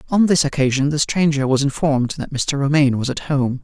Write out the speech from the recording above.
On this occasion, the stranger was informed that Mr. Romaine was at home.